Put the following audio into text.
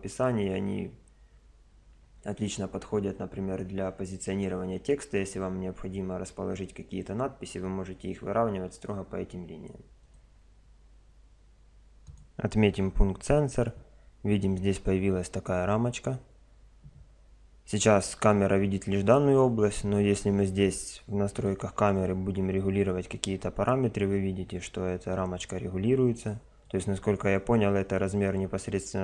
описаний, они отлично подходят, например, для позиционирования текста. Если вам необходимо расположить какие-то надписи, вы можете их выравнивать строго по этим линиям. Отметим пункт сенсор. Видим, здесь появилась такая рамочка. Сейчас камера видит лишь данную область, но если мы здесь в настройках камеры будем регулировать какие-то параметры, вы видите, что эта рамочка регулируется. То есть, насколько я понял, это размер непосредственно